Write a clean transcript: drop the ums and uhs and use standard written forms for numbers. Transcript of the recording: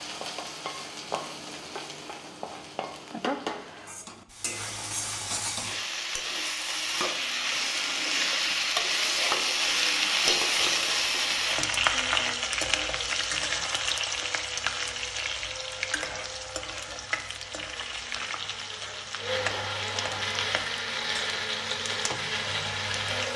D'accord?